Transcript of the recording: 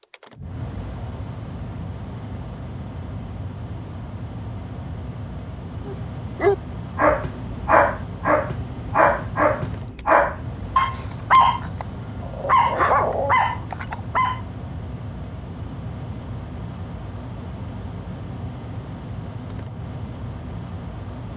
(no speech)